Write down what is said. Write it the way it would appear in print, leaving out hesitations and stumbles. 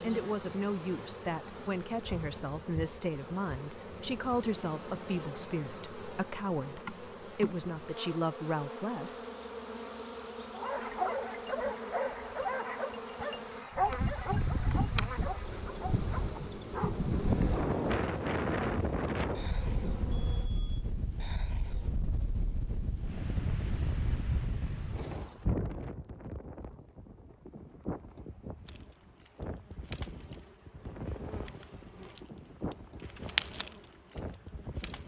and it was of no use that, when catching herself in this state of mind, she called herself a feeble spirit, a coward. It was not that she loved Ralph less.